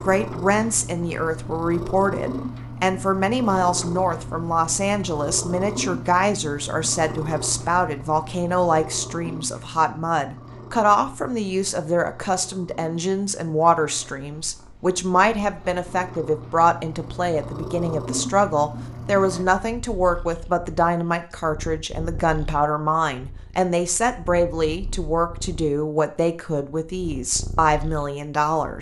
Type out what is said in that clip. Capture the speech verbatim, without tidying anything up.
Great rents in the earth were reported, and for many miles north from Los Angeles, miniature geysers are said to have spouted volcano-like streams of hot mud. Cut off from the use of their accustomed engines and water streams, which might have been effective if brought into play at the beginning of the struggle, there was nothing to work with but the dynamite cartridge and the gunpowder mine, and they set bravely to work to do what they could with ease. Five million dollars.